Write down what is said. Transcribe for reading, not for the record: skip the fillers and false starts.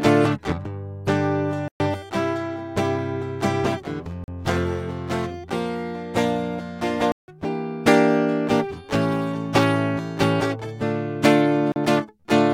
(no speech)